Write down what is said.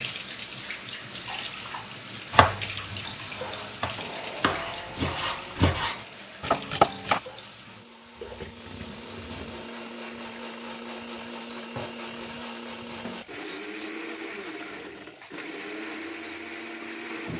(no speech)